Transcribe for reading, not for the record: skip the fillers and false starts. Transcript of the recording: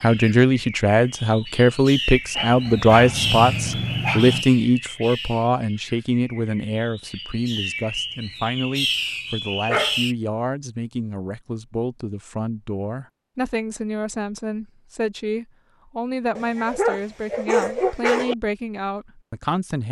how gingerly she treads, how carefully picks out the driest spots, lifting each forepaw and shaking it with an air of supreme disgust, and finally, for the last few yards, making a reckless bolt to the front door. "Nothing, Senora Samson," said she, "only that my master is breaking out, plainly breaking out." The constant